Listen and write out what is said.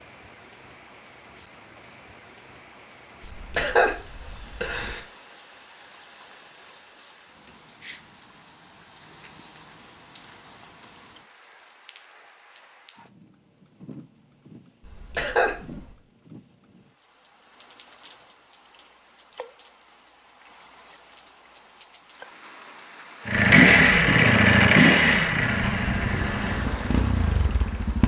(no speech)